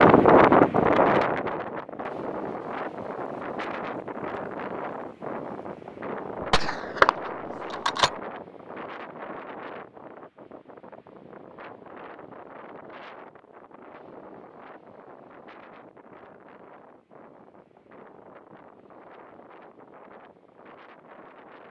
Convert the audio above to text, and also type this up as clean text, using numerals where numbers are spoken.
(no speech)